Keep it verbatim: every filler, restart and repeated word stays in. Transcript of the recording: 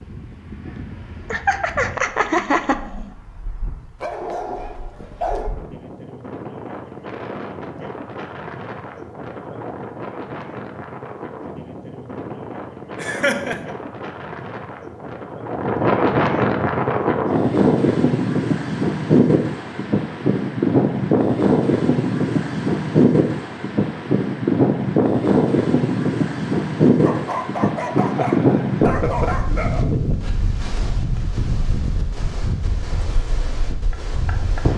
(no speech)